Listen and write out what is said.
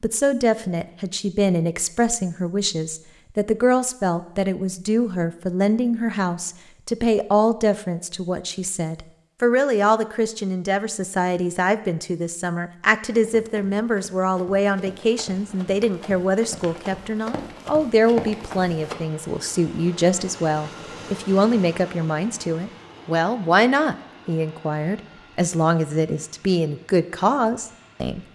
but so definite had she been in expressing her wishes that the girls felt that it was due her for lending her house to pay all deference to what she said. For really all the Christian Endeavor societies I've been to this summer acted as if their members were all away on vacations and they didn't care whether school kept or not. Oh, there will be plenty of things that will suit you just as well, if you only make up your minds to it. Well, why not? He inquired. As long as it is to be in good cause.